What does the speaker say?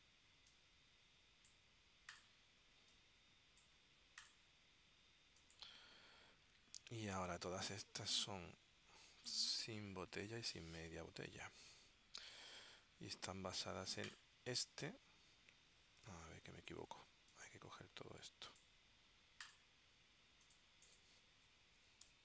Y ahora todas estas son sin botella y sin media botella. Y están basadas en este. A ver que me equivoco. Hay que coger todo esto.